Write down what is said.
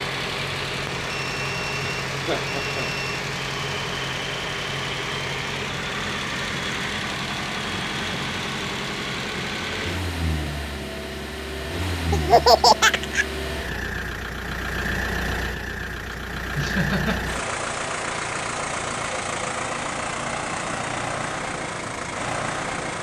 (no speech)